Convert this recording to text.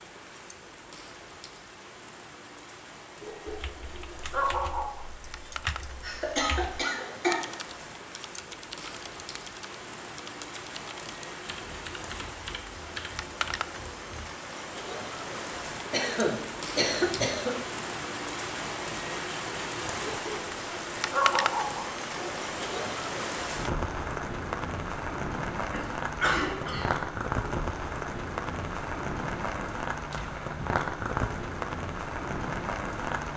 (no speech)